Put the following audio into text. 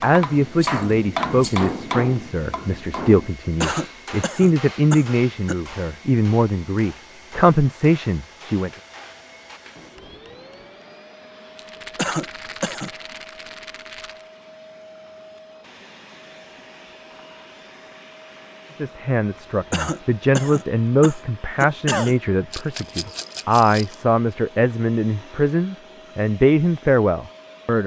As the afflicted lady spoke in this strain, sir, Mr. Steele continued, it seemed as if indignation moved her, even more than grief. Compensation, she went on. This hand that struck me, the gentlest and most compassionate nature that persecuted. I saw Mr. Esmond in his prison, and bade him farewell. Murder.